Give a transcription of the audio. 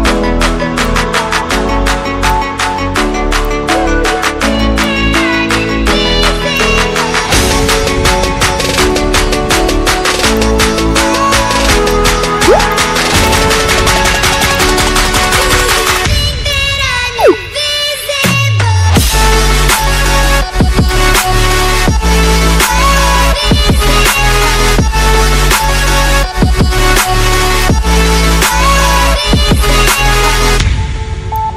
(no speech)